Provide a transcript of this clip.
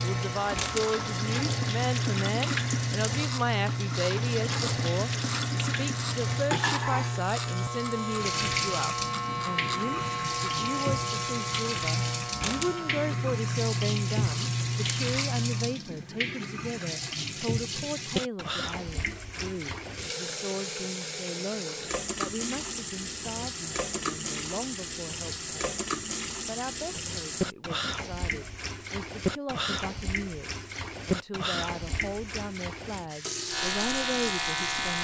We'll divide chores with you, man for man, and I'll give my affidavy as before. You speak to the first ship I sight, and you send them here to pick you up. And Jim, if you was to see Silver, you wouldn't go for this all being done. The chill and the vapour, taken together, told a poor tale of the island, blue, the stores being so low that we must have been starved in September long before help came. But our best hope, it was decided, was to kill off the buccaneers until they either hauled down their flag or ran away with the Hispaniola.